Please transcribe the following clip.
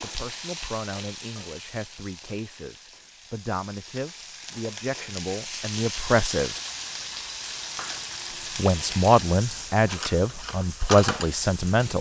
The personal pronoun in English has three cases: the dominative, the objectionable, and the oppressive. Whence maudlin, adjective, unpleasantly sentimental,